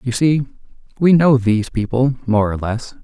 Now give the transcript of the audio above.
You see, we know these people, more or less.